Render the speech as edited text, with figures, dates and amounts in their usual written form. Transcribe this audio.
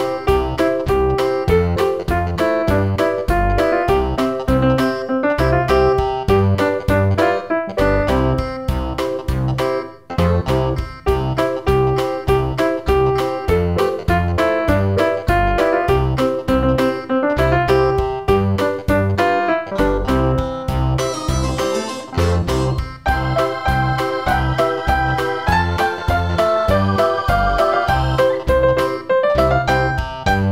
(no speech)